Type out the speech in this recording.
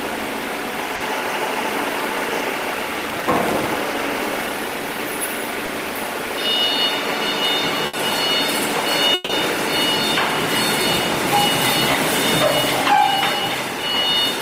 (no speech)